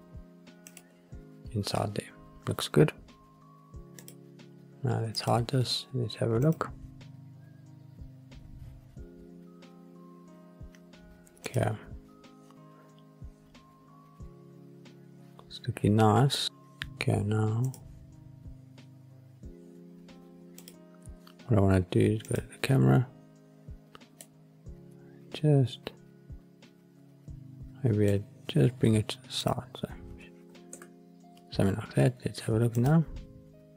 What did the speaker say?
inside there. Looks good. Now let's hide this. Let's have a look. Okay. It's looking nice. Okay, now what I want to do is go to the camera. Just maybe I just bring it to the side. So something like that. Let's have a look now.